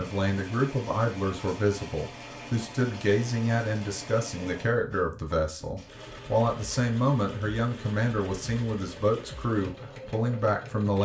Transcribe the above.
lane, a group of idlers were visible, who stood gazing at and discussing the character of the vessel, while at the same moment her young commander was seen with his boat's crew pulling back from the